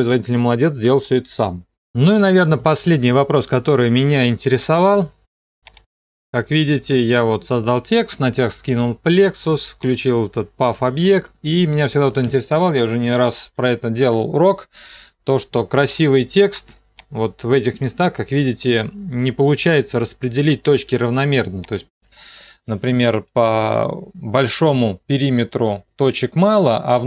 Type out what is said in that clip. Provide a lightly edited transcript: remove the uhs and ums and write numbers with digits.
Производитель молодец, сделал все это сам. Ну и, наверное, последний вопрос, который меня интересовал. Как видите, я вот создал текст, на текст скинул Plexus, включил этот path-объект, и меня всегда вот интересовал, я уже не раз про это делал урок, то, что красивый текст вот в этих местах, как видите, не получается распределить точки равномерно. То есть, например, по большому периметру точек мало, а